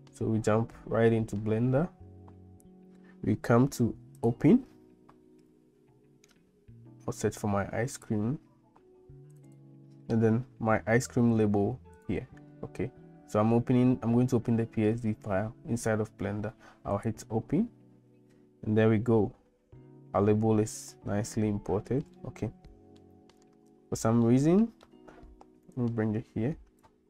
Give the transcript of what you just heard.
So we jump right into Blender. We come to open. I'll search for my ice cream, and then my ice cream label here. Okay, so I'm going to open the PSD file inside of Blender. I'll hit open, and there we go. Our label is nicely imported. Okay, for some reason, let me bring it here.